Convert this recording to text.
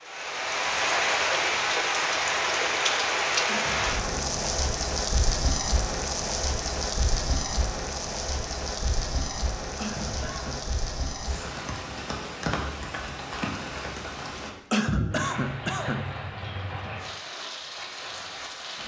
(no speech)